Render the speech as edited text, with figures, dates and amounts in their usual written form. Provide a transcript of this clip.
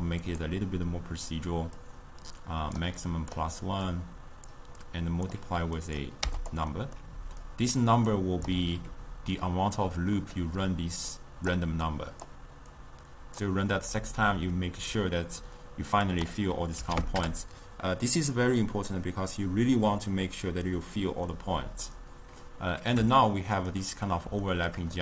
make it a little bit more procedural. Maximum +1 and multiply with a number. This number will be the amount of loop you run this random number. So you run that 6 times, you make sure that you finally fill all these count points. This is very important because you really want to make sure that you fill all the points. And now we have this kind of overlapping